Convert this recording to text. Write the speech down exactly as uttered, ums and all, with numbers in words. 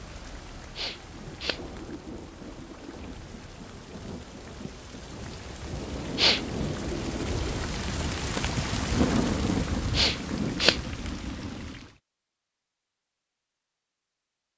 (no speech)